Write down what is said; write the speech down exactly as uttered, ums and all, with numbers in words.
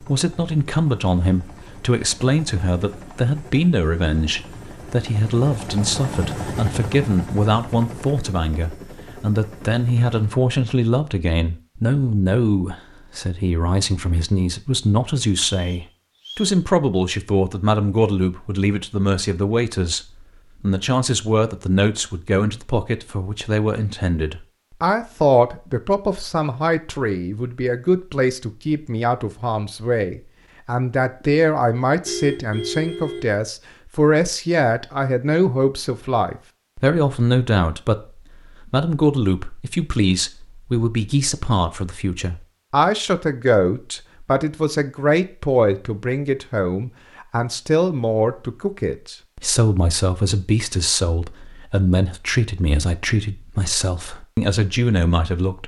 Was it not incumbent on him to explain to her that there had been no revenge, that he had loved and suffered and forgiven without one thought of anger, and that then he had unfortunately loved again? "No, no," said he, rising from his knees, "it was not as you say." It was improbable, she thought, that Madame Gordeloup would leave it to the mercy of the waiters, and the chances were that the notes would go into the pocket for which they were intended. "I thought the top of some high tree would be a good place to keep me out of harm's way, and that there I might sit and think of death, for as yet I had no hopes of life." "Very often, no doubt, but, Madame Gordeloup, if you please, we will be geese apart for the future." "I shot a goat, but it was a great toil to bring it home, and still more to cook it." "I sold myself as a beast is sold, and men have treated me as I treated myself, as a Juno might have looked.